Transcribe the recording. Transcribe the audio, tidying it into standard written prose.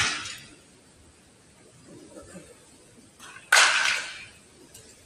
(no speech)